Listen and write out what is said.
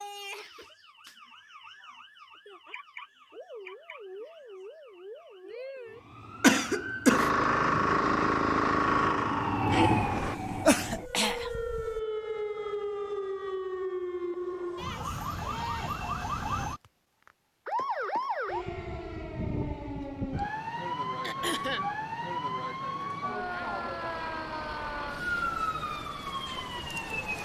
(no speech)